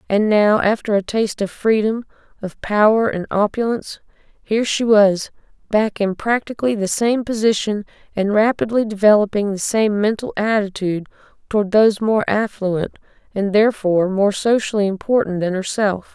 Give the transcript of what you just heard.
And now, after a taste of freedom, of power and opulence, here she was, back in practically the same position and rapidly developing the same mental attitude toward those more affluent and therefore more socially important than herself.